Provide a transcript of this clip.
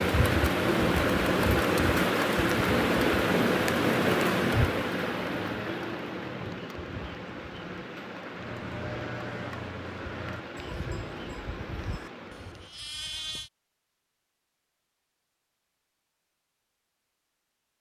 (no speech)